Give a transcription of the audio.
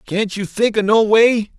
Can't you think of no way?